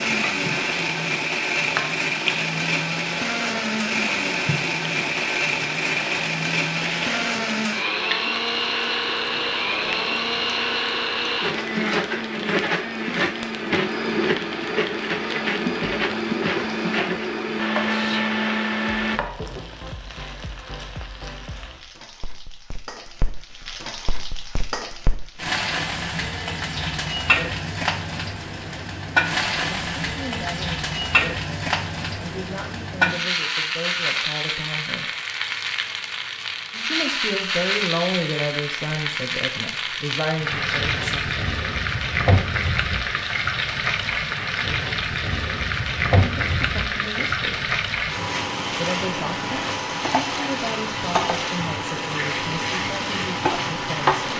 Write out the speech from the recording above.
You must feel very lonely without your son, said Edna, desiring to say something. He whispered. Didn't they talk much? Thinking about his project in Mexico with Mr. Frankie, he thought he couldn't say.